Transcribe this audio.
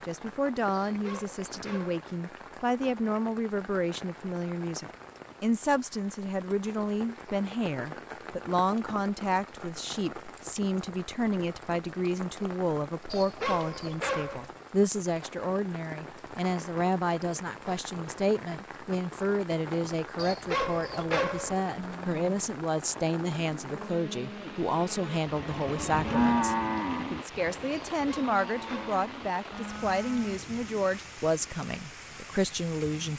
Just before dawn, he was assisted in waking by the abnormal reverberation of familiar music. In substance, it had originally been hair, but long contact with sheep seemed to be turning it by degrees into wool of a poor quality and staple. This is extraordinary, and as the rabbi does not question the statement, we infer that it is a correct report of what he said. Her innocent blood stained the hands of the clergy, who also handled the holy sacraments. He could scarcely attend to Margaret, who brought back disquieting news from the George was coming. The Christian illusion